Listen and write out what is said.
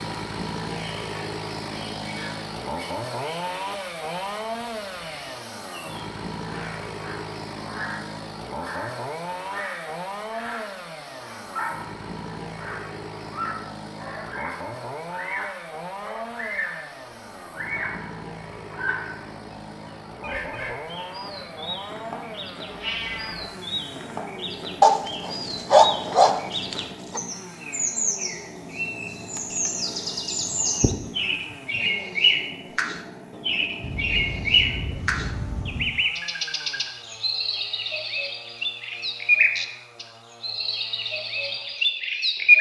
(no speech)